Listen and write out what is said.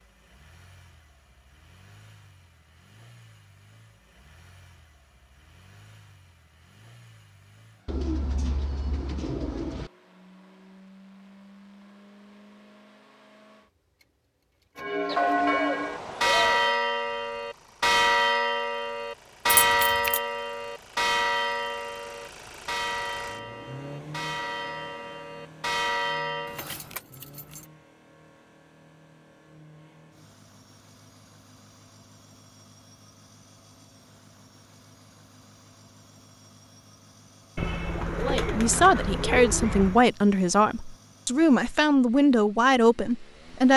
We saw that he carried something white under his arm. In his room, I found the window wide open, and